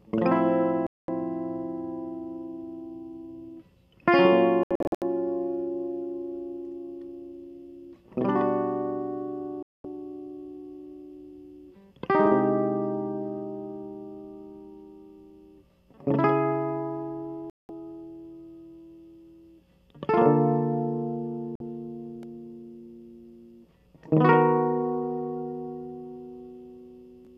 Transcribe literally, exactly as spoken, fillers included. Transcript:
(no speech)